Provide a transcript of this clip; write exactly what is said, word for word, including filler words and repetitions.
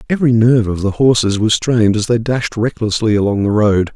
Every nerve of the horses was strained as they dashed recklessly along the road.